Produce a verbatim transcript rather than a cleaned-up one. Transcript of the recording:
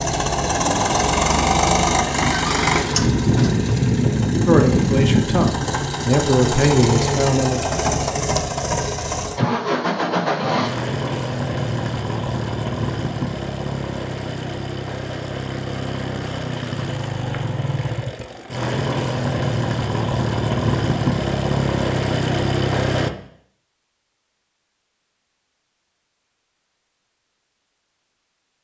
According to Glacier Tongue, the Emperor Pengu was found on the